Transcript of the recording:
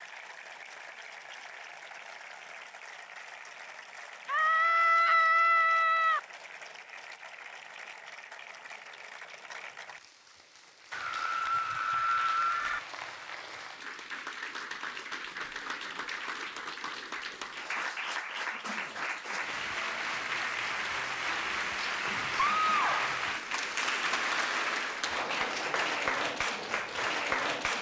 (no speech)